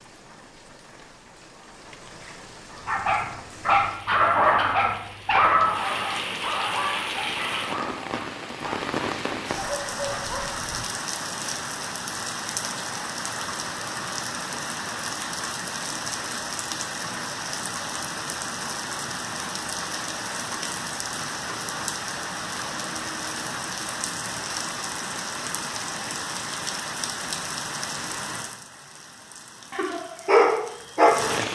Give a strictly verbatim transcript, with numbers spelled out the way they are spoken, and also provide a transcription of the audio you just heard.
(no speech)